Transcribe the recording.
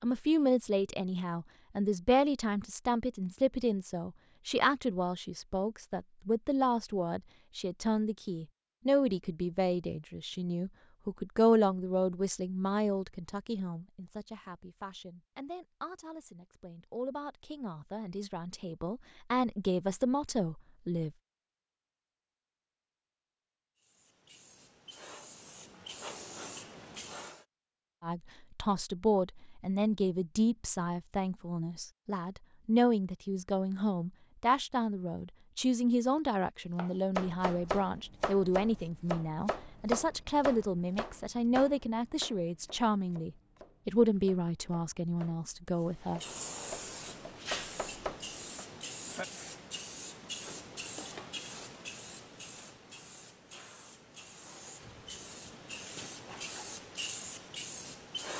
I'm a few minutes late anyhow, and there's barely time to stamp it and slip it in so." She acted while she spoke, so that with the last word she had turned the key. Nobody could be very dangerous, she knew, who could go along the road whistling "My Old Kentucky Home" in such a happy fashion. And then Aunt Allison explained all about King Arthur and his round table, and gave us the motto, "Live." Tossed aboard, and then gave a deep sigh of thankfulness. Lad, knowing that he was going home, dashed down the road, choosing his own direction when the lonely highway branched. They will do anything for me now, and are such clever little mimics that I know they can act the charades charmingly. It wouldn't be right to ask anyone else to go with her.